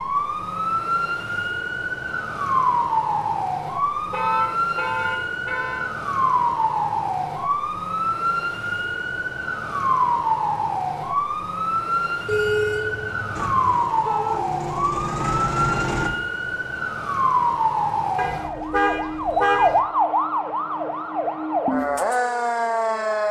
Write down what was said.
(no speech)